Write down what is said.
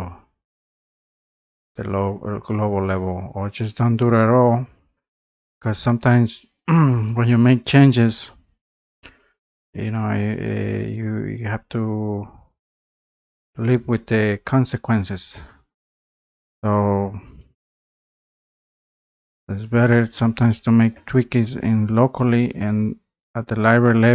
the global level, or just don't do it at all, because sometimes when you make changes, you know, you have to live with the consequences. So it's better sometimes to make tweaks in locally and at the library level.